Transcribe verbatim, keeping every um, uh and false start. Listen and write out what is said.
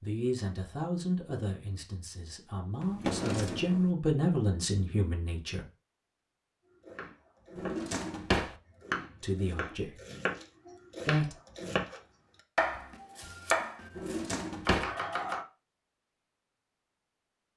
These and a thousand other instances are marks of a general benevolence in human nature to the object that